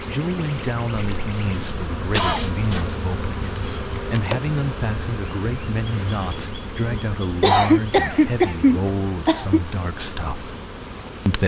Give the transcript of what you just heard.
Joey went down on his knees for the greater convenience of opening it, and having unfastened a great many knots, dragged out a large and heavy roll of some dark stuff.